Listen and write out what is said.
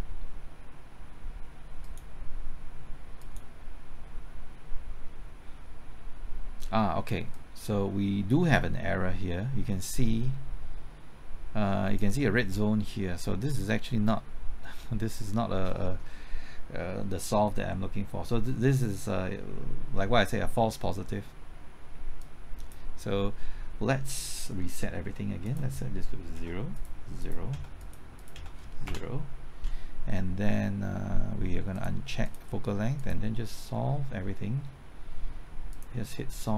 Okay, so we do have an error here. You can see a red zone here. So this is actually not the solve that I'm looking for. So this is like what I say, a false positive. So let's reset everything again. Let's set this to 0, 0, 0, and then we are going to uncheck focal length and then just solve everything. Just hit solve.